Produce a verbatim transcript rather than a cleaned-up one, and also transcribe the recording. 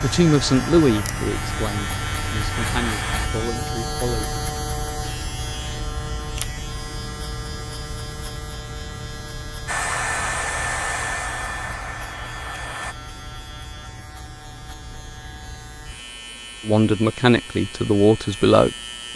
The tomb of Saint Louis, he explained. His companions had voluntarily followed him. Wandered mechanically to the waters below.